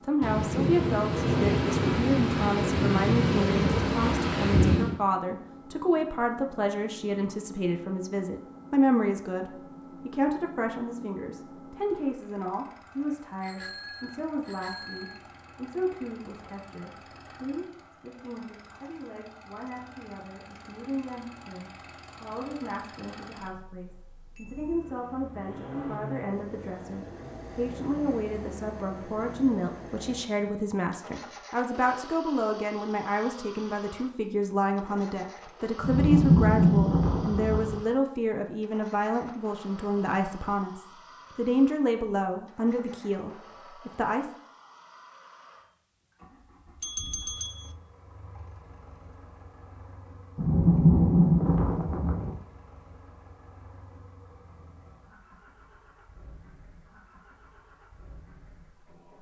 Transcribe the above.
Somehow, Sylvia felt as if this repeated promise of reminding Henry of his promise to come and see her father took away part of the pleasure she had anticipated from his visit. My memory is good. He counted afresh on his fingers. 10 cases in all. He was tired, and so was Lassie, and so too was Hector, who, lifting his heavy legs one after the other and smoothing them in, followed his master into the house place, and sitting himself on a bench at the farther end of the dresser, patiently awaited the supper of porridge and milk which he shared with his master. I was about to go below again when my eye was taken by the 2 figures lying upon the deck. The declivities were gradual, and there was little fear of even a violent convulsion throwing the ice upon us. The danger lay below, under the keel. If the ice